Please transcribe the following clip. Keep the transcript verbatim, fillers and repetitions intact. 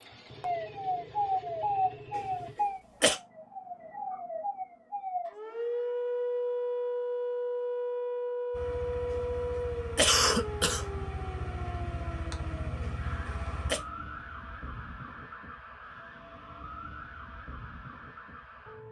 (no speech)